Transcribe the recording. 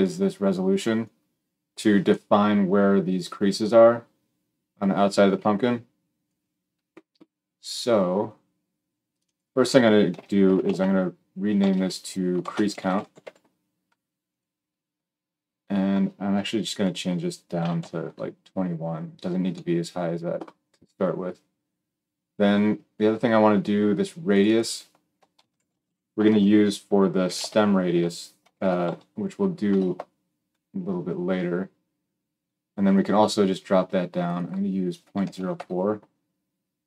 is this resolution to define where these creases are on the outside of the pumpkin. So first thing I'm going to do is I'm going to rename this to crease count. And I'm actually just going to change this down to like 21. It doesn't need to be as high as that to start with. Then the other thing I want to do, this radius, we're going to use for the stem radius, which we'll do a little bit later. And then we can also just drop that down. I'm going to use 0.04.